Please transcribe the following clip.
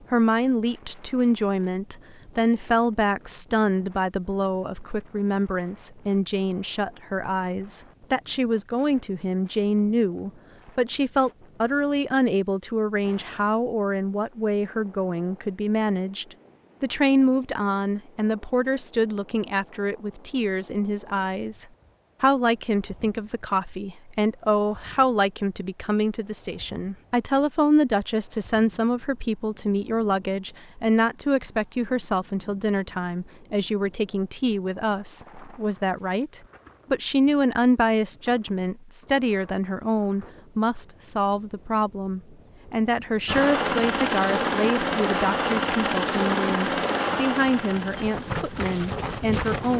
Her mind leaped to enjoyment, then fell back stunned by the blow of quick remembrance, and Jane shut her eyes. That she was going to him Jane knew, but she felt utterly unable to arrange how or in what way her going could be managed. The train moved on, and the porter stood looking after it with tears in his eyes. How like him to think of the coffee, and oh, how like him to be coming to the station. I telephoned the Duchess to send some of her people to meet your luggage, and not to expect you herself until dinner time, as you were taking tea with us. Was that right? But she knew an unbiased judgment, steadier than her own, must solve the problem, and that her surest way to Garth lay through the doctor's consulting room. Behind him her aunt's footman, and her own